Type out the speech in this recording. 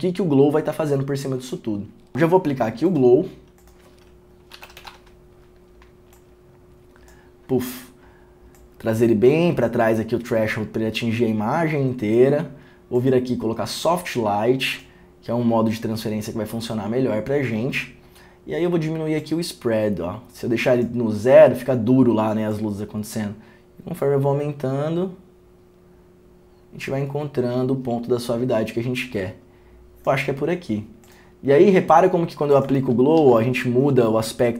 que o glow vai estar fazendo por cima disso tudo. Já vou aplicar aqui o glow. Puf. Trazer ele bem para trás aqui o threshold para ele atingir a imagem inteira. Vou vir aqui e colocar soft light, que é um modo de transferência que vai funcionar melhor pra gente. E aí eu vou diminuir aqui o spread, ó. Se eu deixar ele no 0, fica duro lá, né, as luzes acontecendo. E conforme eu vou aumentando, a gente vai encontrando o ponto da suavidade que a gente quer. Eu acho que é por aqui. E aí repara como que quando eu aplico o glow, ó, a gente muda o aspecto